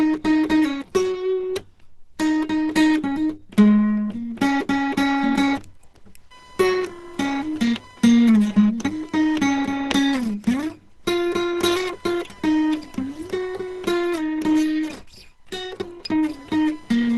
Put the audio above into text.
(no speech)